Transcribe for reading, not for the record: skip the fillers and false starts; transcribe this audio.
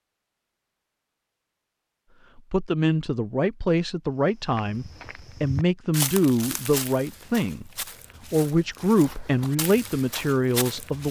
Put them into the right place at the right time and make them do the right thing, or which group and relate the materials of the